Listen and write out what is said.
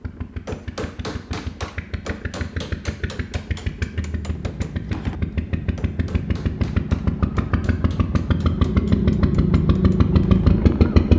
(no speech)